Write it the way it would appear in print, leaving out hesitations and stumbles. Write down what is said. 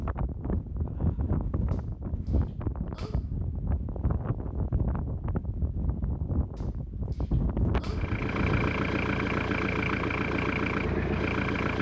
Ooh, ooh.